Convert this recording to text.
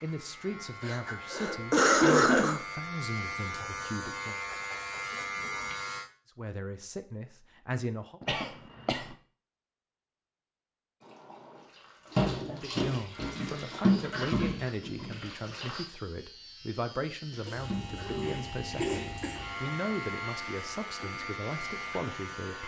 In the streets of the average city, there are 3,000 of them to the cubic yard. Where there is sickness, as in a hospital, from the fact that radiant energy can be transmitted through it, with vibrations amounting to billions per second, we know that it must be a substance with elastic qualities that